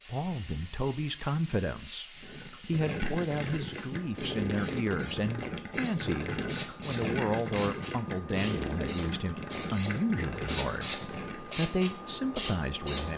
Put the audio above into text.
all in Toby's confidence. He had poured out his griefs in their ears, and fancied, when the world or Uncle Daniel had used him unusually hard, that they sympathized with him.